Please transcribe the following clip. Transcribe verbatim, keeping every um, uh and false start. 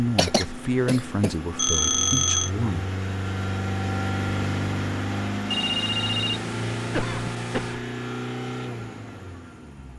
more the fear and frenzy were filled, each one.